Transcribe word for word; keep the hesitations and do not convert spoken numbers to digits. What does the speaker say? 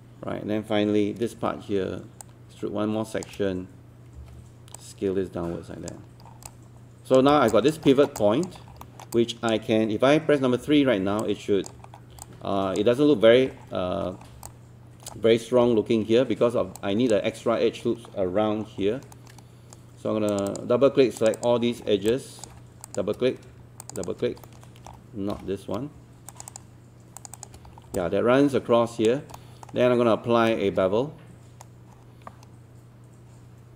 right? And then finally, this part here, extrude one more section, scale this downwards like that. So now I've got this pivot point, which I can, if I press number three right now, it should, uh, it doesn't look very, uh, very strong looking here because of I need an extra edge loops around here. So I'm gonna double click, select all these edges, double click, double click, not this one. Yeah, that runs across here. Then I'm gonna apply a bevel.